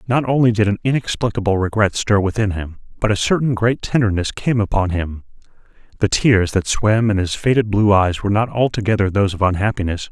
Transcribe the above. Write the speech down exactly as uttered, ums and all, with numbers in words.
Not only did an inexplicable regret stir within him, but a certain great tenderness came upon him. The tears that swam in his faded blue eyes were not altogether those of unhappiness,